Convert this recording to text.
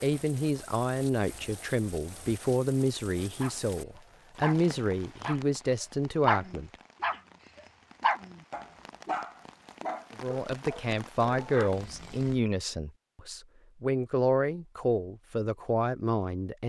Even his iron nature trembled before the misery he saw, a misery he was destined to augment. The roar of the campfire girls in unison, when Glory called for the quiet mind and